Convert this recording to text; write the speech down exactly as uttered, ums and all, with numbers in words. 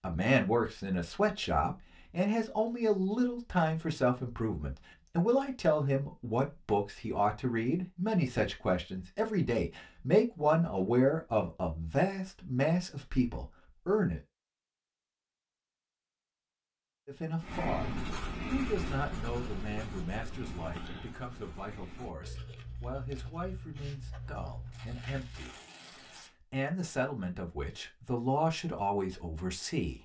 A man works in a sweatshop and has only a little time for self-improvement. And will I tell him what books he ought to read? Many such questions every day make one aware of a vast mass of people. Earn it. If in a fog, who does not know the man who masters life and becomes a vital force, while his wife remains dull and empty, and the settlement of which the law should always oversee?